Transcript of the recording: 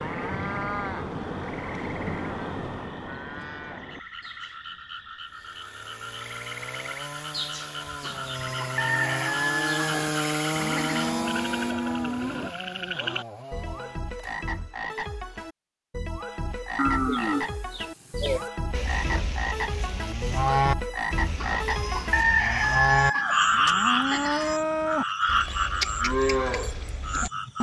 (no speech)